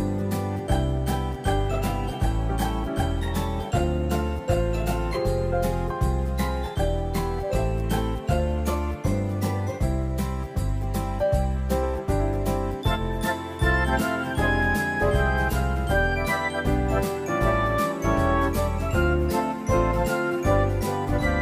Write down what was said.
(no speech)